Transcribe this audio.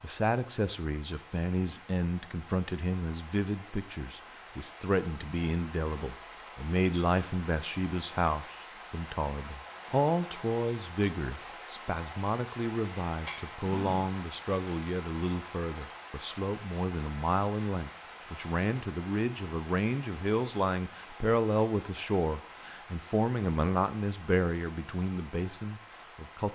The sad accessories of Fanny's end confronted him as vivid pictures which threatened to be indelible, and made life in Bathsheba's house intolerable. All Troy's vigor spasmodically revived to prolong the struggle yet a little further. A slope more than a mile in length, which ran to the ridge of a range of hills lying parallel with the shore, and forming a monotonous barrier between the basin of